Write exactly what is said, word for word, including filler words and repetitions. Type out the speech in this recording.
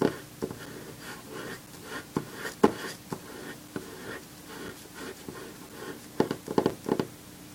(no speech)